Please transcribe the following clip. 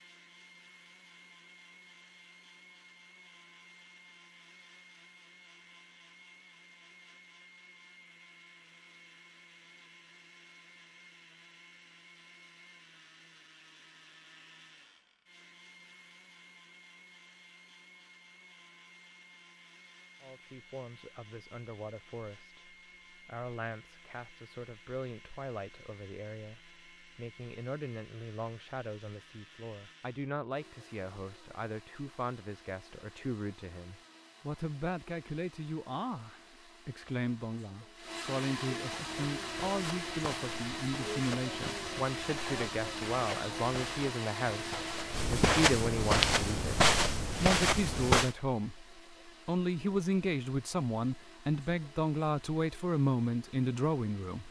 All tree forms of this underwater forest. Our lamps cast a sort of brilliant twilight over the area, making inordinately long shadows on the sea floor. I do not like to see a host either too fond of his guest or too rude to him. "What a bad calculator you are!" exclaimed Bongla, falling to his assistant all his philosophy in the simulation. One should treat a guest well as long as he is in the house, and treat him when he wants to leave it. Monte Cristo was at home. Only he was engaged with someone and begged Danglars to wait for a moment in the drawing room.